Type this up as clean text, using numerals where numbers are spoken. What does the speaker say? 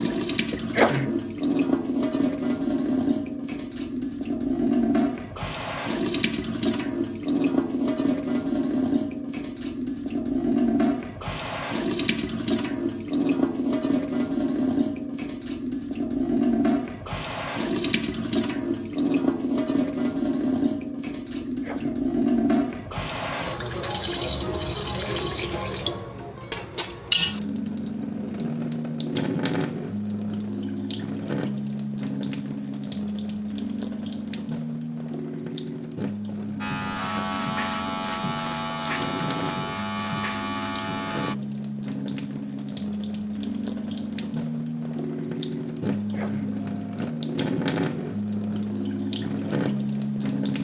(no speech)